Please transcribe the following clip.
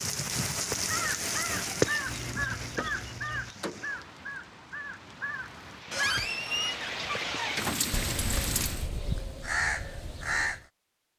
(no speech)